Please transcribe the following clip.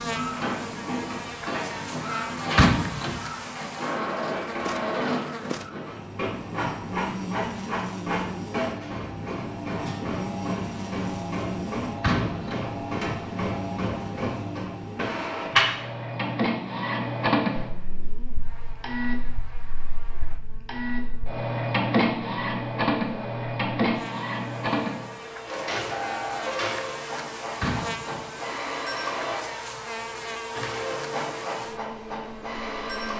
(no speech)